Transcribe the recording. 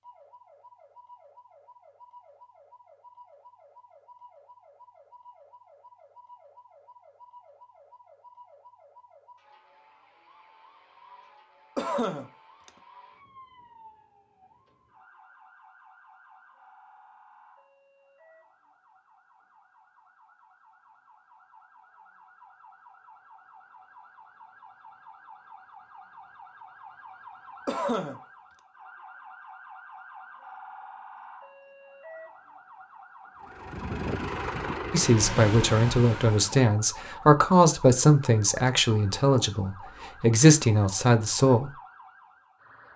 Species by which our intellect understands are caused by some things actually intelligible, existing outside the soul.